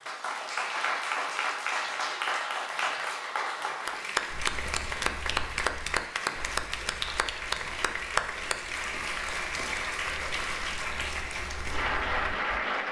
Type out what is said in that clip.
(no speech)